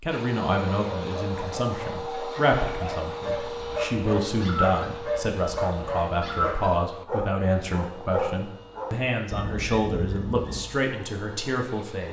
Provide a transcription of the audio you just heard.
Katerina Ivanovna is in consumption, rapid consumption. She will soon die, said Raskolnikov after a pause, without answering the question. With hands on her shoulders and looked straight into her tearful face.